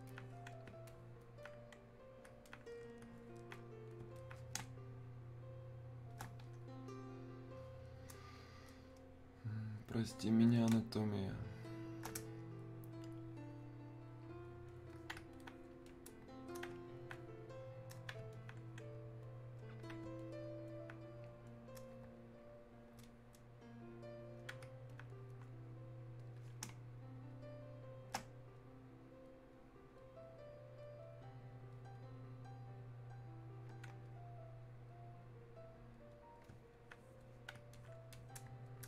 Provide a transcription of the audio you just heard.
Прости меня, анатомия.